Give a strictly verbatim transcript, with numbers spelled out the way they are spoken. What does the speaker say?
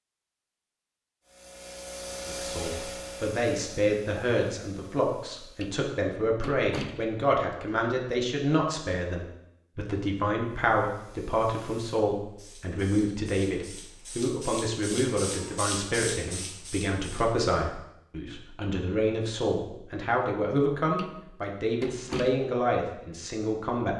For they spared the herds and the flocks, and took them for a prey, when God had commanded they should not spare them. But the divine power departed from Saul, and removed to David, who, upon this removal of the divine spirit in him, began to prophesy under the reign of Saul, and how they were overcome by David slaying Goliath in single combat.